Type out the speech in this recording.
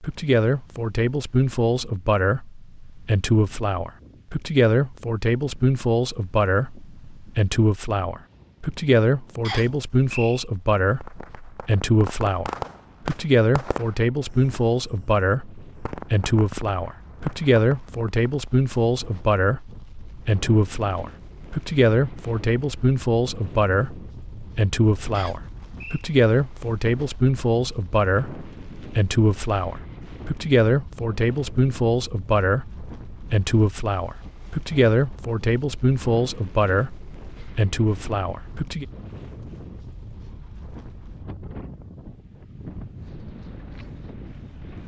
Put together 4 tablespoonfuls of butter and 2 of flour. Put together 4 tablespoonfuls of butter and 2 of flour. Put together 4 tablespoonfuls of butter and 2 of flour. Put together 4 tablespoonfuls of butter and 2 of flour. Put together 4 tablespoonfuls of butter and 2 of flour. Put together 4 tablespoonfuls of butter and 2 of flour. Put together 4 tablespoonfuls of butter and 2 of flour. Put together 4 tablespoonfuls of butter and 2 of flour. Put together 4 tablespoonfuls of butter and 2 of flour. Put together